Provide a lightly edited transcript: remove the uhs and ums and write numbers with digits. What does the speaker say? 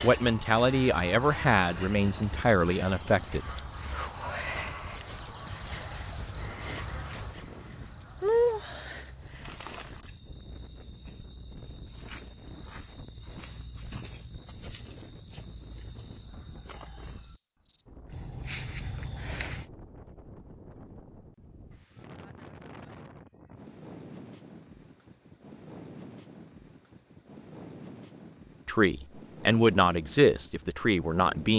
What mentality I ever had remains entirely unaffected. Tree, and would not exist if the tree were not being